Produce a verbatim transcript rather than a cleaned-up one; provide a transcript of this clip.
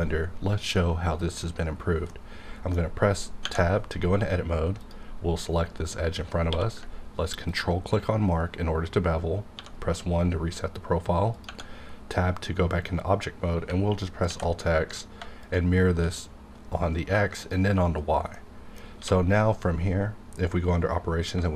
Blender, let's show how this has been improved. I'm going to press tab to go into edit mode. We'll select this edge in front of us. Let's control click on mark in order to bevel. Press one to reset the profile. Tab to go back into object mode, and we'll just press Alt X and mirror this on the X and then on the Y. So now from here, if we go under operations and